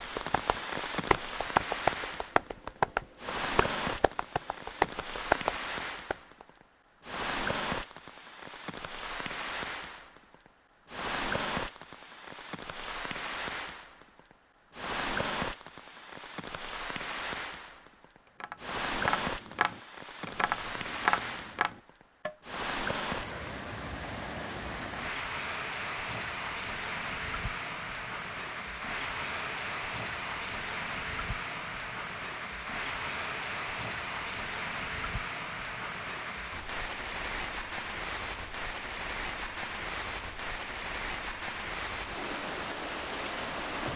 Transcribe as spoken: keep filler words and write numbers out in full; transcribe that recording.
(no speech)